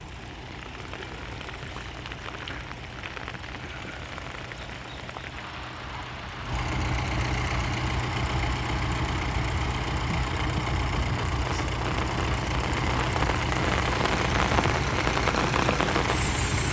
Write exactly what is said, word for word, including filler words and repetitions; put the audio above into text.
(no speech)